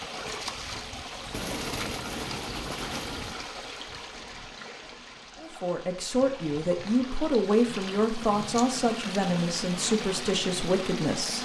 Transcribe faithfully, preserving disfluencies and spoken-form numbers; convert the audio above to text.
Therefore exhort you that you put away from your thoughts all such venomous and superstitious wickedness,